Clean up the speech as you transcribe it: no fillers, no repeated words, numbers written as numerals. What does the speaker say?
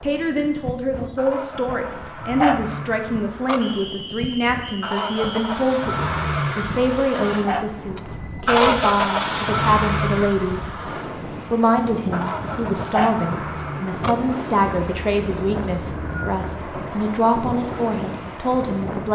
Hader then told her the whole story, and of his striking the flames with the 3 napkins as he had been told to do. The savory odor of the soup, carried by to the cabin for the ladies, reminded him he was starving, and a sudden stagger betrayed his weakness. Rest, and a drop on his forehead told him that the